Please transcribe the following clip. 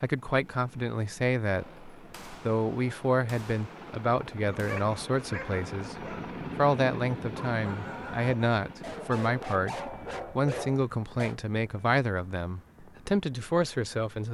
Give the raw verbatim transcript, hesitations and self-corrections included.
I could quite confidently say that, though we four had been about together in all sorts of places, for all that length of time, I had not, for my part, one single complaint to make of either of them. Tempted to force herself into